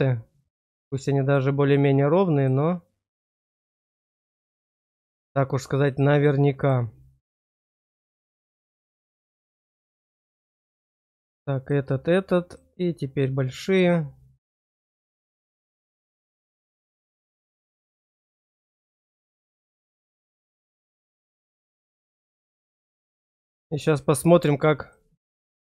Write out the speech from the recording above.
Пусть они даже более-менее ровные, но так уж сказать наверняка. Так, этот. И теперь большие. И сейчас посмотрим, как